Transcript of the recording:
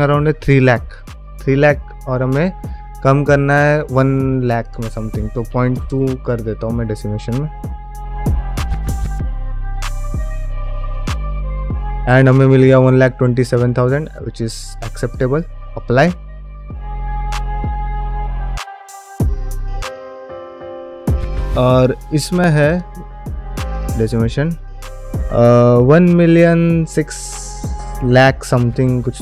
Around है 3 लाख और हमें कम करना है 1 लाख में समथिंग, तो 0.2 कर देता हूँ मैं डेसिमेशन में। एंड हमें मिल गया 1,27,000 विच इज एक्सेप्टेबल। अप्लाई। और इसमें है डेसिमेशन 1,06,00,000 समथिंग कुछ